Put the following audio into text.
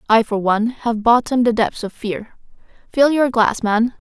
I, for one, have bottomed the depths of fear. Fill your glass, man.